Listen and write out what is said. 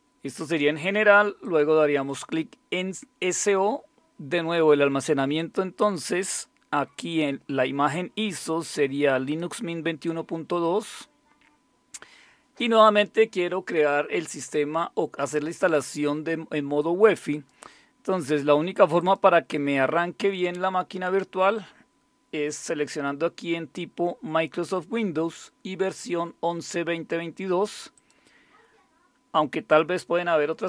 Esto sería en general, luego daríamos clic en SO, de nuevo el almacenamiento entonces, aquí en la imagen ISO sería Linux Mint 21.2 y nuevamente quiero crear el sistema o hacer la instalación en modo UEFI. Entonces la única forma para que me arranque bien la máquina virtual es seleccionando aquí en tipo Microsoft Windows y versión 11.20.22. Aunque tal vez pueden haber otras